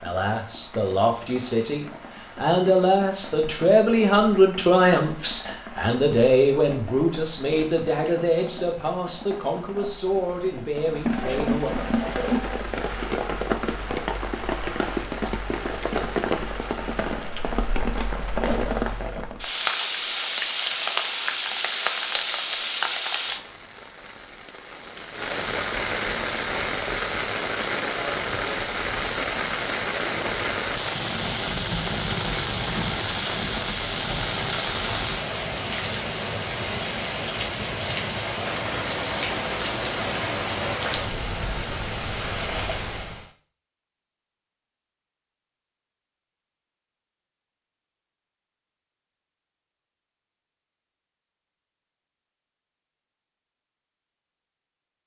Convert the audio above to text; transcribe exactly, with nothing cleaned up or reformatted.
Alas, the lofty city, and alas, the trebly hundred triumphs, and the day when Brutus made the dagger's edge surpass the conqueror's sword in bearing plain o'er.